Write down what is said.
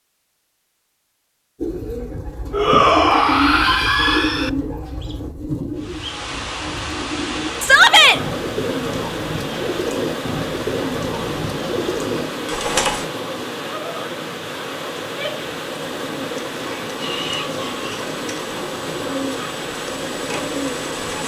Stop it!